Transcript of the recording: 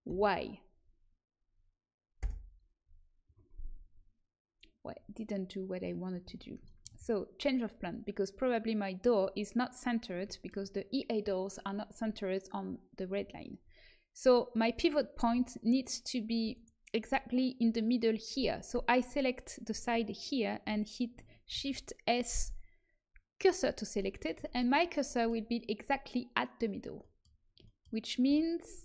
Why? Well, it didn't do what I wanted to do. So change of plan, because probably my door is not centered, because the EA doors are not centered on the red line. So my pivot point needs to be exactly in the middle here. So I select the side here and hit Shift S cursor to select it, and my cursor will be exactly at the middle, which means